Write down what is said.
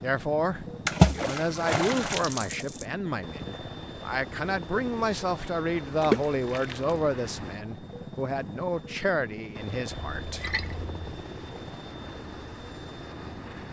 Therefore, even as I do for my ship and my men, I cannot bring myself to read the holy words over this man who had no charity in his heart."